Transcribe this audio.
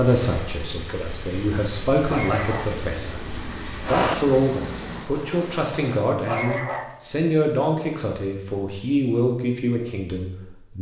Other Sancho, said Carrasco, you have spoken like a professor. But for all that, put your trust in God and Señor Don Quixote, for he will give you a kingdom